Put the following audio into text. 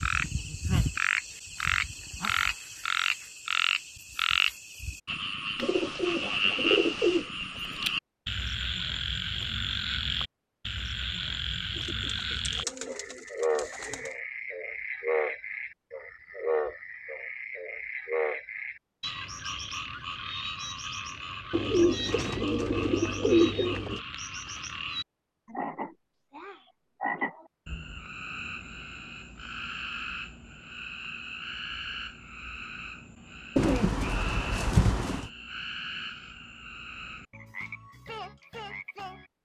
(no speech)